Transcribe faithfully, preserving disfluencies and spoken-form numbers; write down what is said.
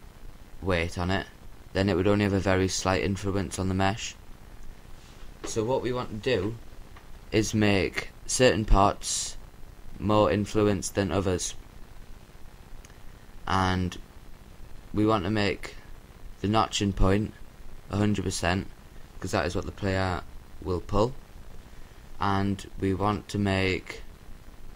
weight on it, then it would only have a very slight influence on the mesh. So what we want to do is make certain parts more influenced than others, and we want to make the notching point one hundred percent, because that is what the player will pull, and we want to make